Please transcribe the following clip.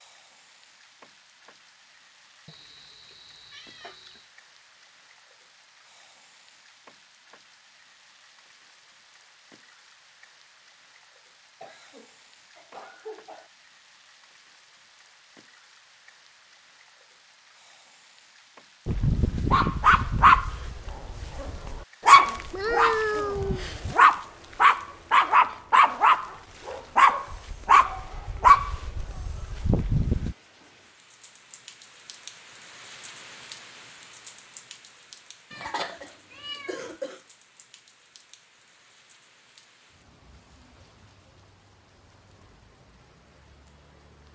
(no speech)